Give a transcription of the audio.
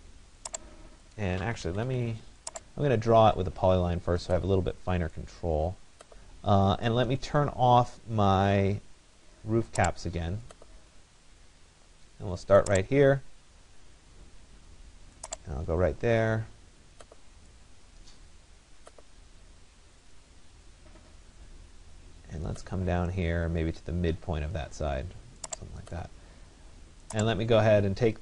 And actually, I'm going to draw it with a polyline first so I have a little bit finer control. And let me turn off my roof caps again. And we'll start right here. And I'll go right there. And let's come down here, maybe to the midpoint of that side, something like that. And let me go ahead and take